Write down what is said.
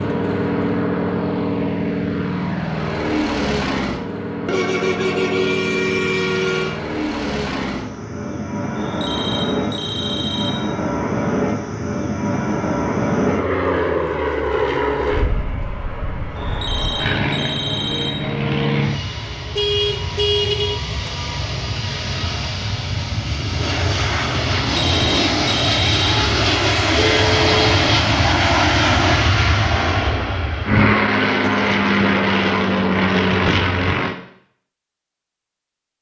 (no speech)